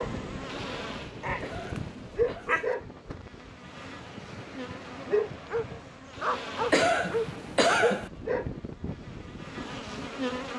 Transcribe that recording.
(no speech)